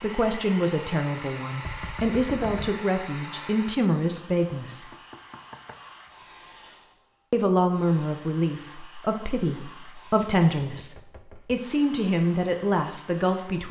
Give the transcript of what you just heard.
The question was a terrible one, and Isabel took refuge in timorous vagueness. He gave a long murmur of relief, of pity, of tenderness. It seemed to him that at last the gulf between